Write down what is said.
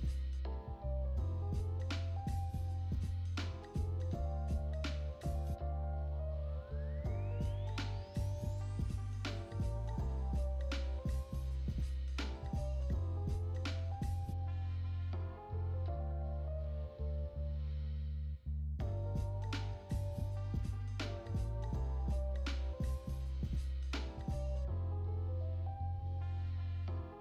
(no speech)